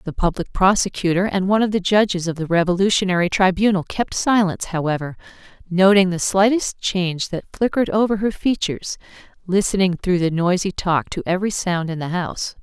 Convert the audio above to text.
The public prosecutor and one of the judges of the Revolutionary Tribunal kept silence, however, noting the slightest change that flickered over her features, listening through the noisy talk to every sound in the house.